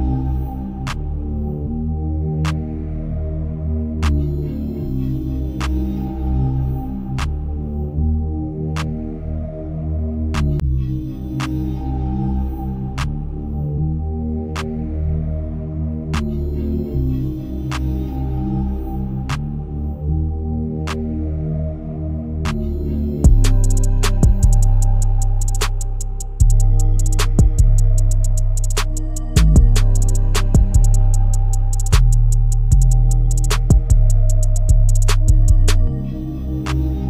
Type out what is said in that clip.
(no speech)